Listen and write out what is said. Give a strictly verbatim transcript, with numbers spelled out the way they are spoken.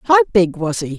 How big was he?